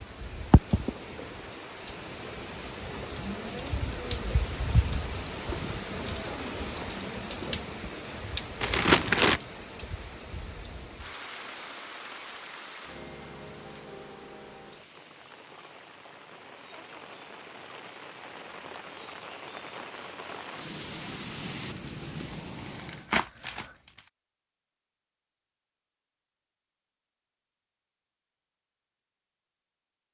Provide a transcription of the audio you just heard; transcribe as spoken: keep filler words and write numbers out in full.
(no speech)